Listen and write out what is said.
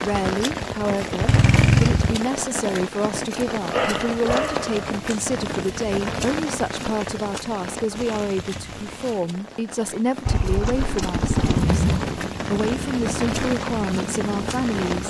Rarely, however, would it be necessary for us to give up if we will undertake and consider for the day only such part of our task as we are able to perform leads us inevitably away from ourselves, away from the social requirements of our families,